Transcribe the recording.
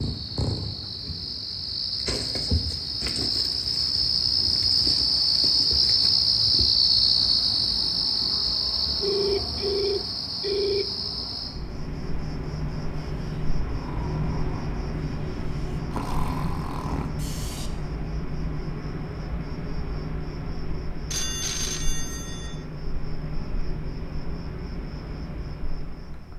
(no speech)